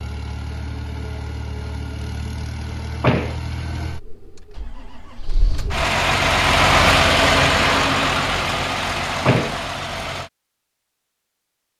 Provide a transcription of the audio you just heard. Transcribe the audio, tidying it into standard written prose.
(no speech)